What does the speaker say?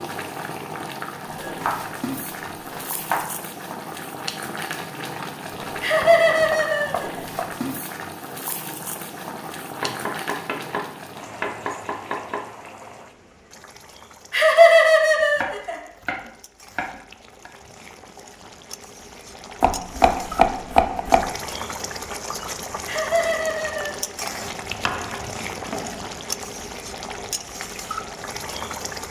(no speech)